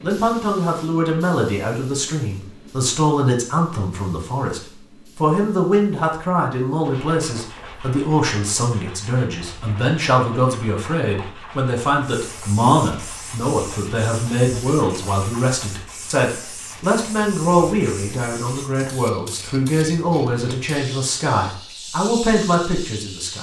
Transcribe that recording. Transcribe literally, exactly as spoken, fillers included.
Limpang hath lured a melody out of the stream, and stolen its anthem from the forest. For him the wind hath cried in lonely places, and the ocean sung its dirges. And then shall the gods be afraid, when they find that Mana knoweth that they have made worlds while he rested, said, Lest men grow weary down on the great worlds, through gazing always at a changeless sky, I will paint my pictures in the sky.